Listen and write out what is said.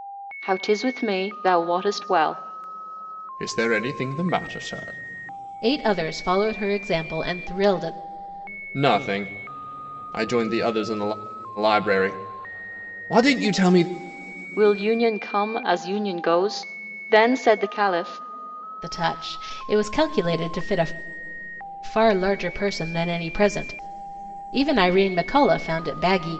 How 'tis with me thou wottest well. Is there anything the matter, sir? 8 others followed her example and thrilled at... Nothing. I joined the others in the library. Why didn't you tell me? Will union come as union goes? Then said the Caliph, the touch. It was calculated to fit a far larger person than any present. Even Irene McCullough found it baggy.